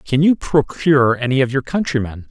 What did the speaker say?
Can you procure any of your countrymen?